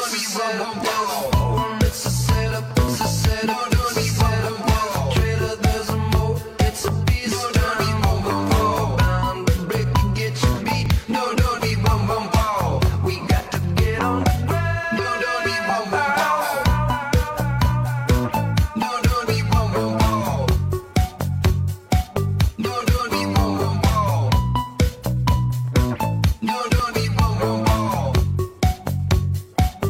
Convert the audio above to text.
(no speech)